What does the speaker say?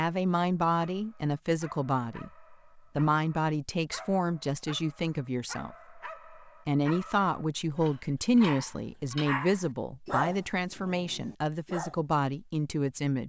have a mind body and a physical body. The mind body takes form just as you think of yourself. And any thought which you hold continuously is made visible by the transformation of the physical body into its image.